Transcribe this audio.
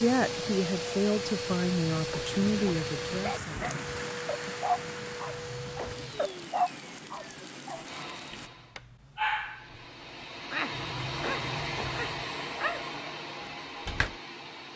Yet he had failed to find the opportunity of addressing